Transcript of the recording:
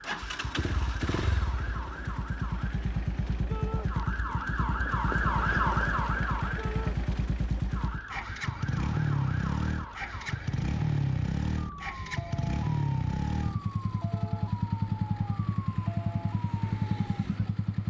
(no speech)